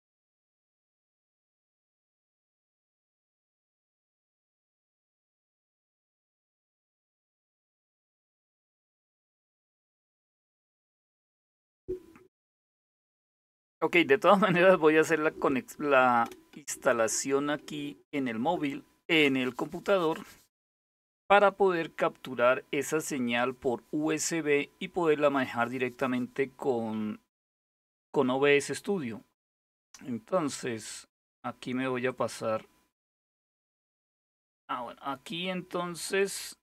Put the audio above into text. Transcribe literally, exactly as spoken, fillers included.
Ok, de todas maneras voy a hacer la, la instalación aquí en el móvil, en el computador, para poder capturar esa señal por U S B y poderla manejar directamente con, con O B S Studio. Entonces, aquí me voy a pasar. Ah, bueno, aquí entonces